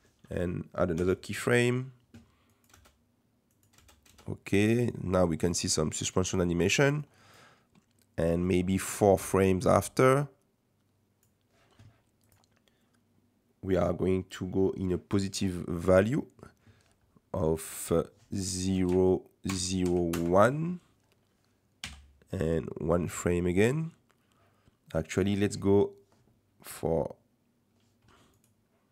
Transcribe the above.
and add another keyframe. Okay, now we can see some suspension animation, and maybe 4 frames after, we are going to go in a positive value of 0, 0, 1, and 1 frame again. Actually, let's go for